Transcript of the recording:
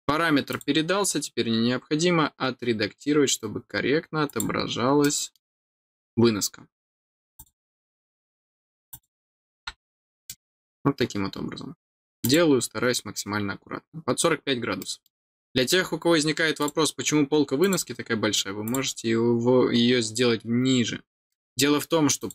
Параметр передался, теперь необходимо отредактировать, чтобы корректно отображалась выноска. Вот таким вот образом. Делаю, стараюсь максимально аккуратно. Под 45 градусов. Для тех, у кого возникает вопрос, почему полка выноски такая большая, вы можете ее сделать ниже. Дело в том, что